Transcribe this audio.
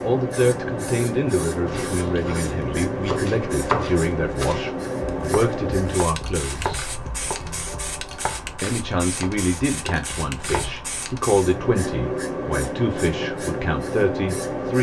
All the dirt contained in the river between Reading and Henley we collected during that wash, worked it into our clothes. Any chance he really did catch one fish, he called it 20, while 2 fish would count 30, 3